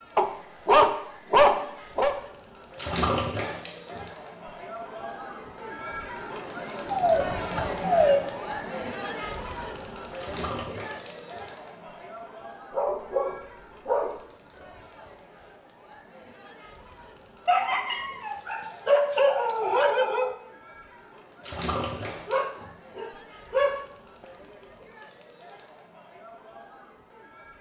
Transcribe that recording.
(no speech)